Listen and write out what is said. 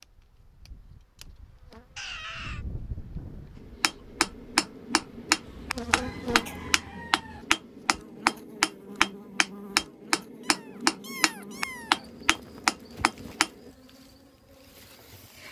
(no speech)